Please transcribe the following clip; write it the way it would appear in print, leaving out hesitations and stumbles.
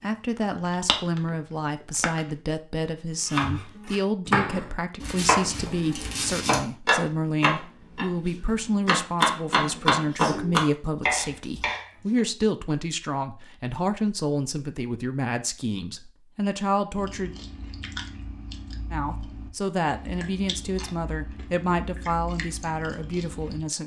After that last glimmer of life beside the deathbed of his son, the old Duke had practically ceased to be. "Certainly," said Merlin. "We will be personally responsible for this prisoner to the Committee of Public Safety. We are still 20 strong, and heart and soul in sympathy with your mad schemes." And the child tortured now, so that, in obedience to its mother, it might defile and bespatter a beautiful, innocent